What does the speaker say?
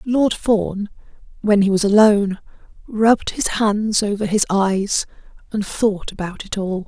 Lord Fawn, when he was alone, rubbed his hands over his eyes and thought about it all.